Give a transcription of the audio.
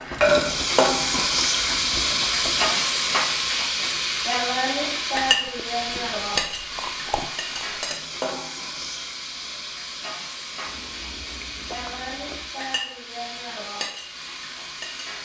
Jangan lupa di channel.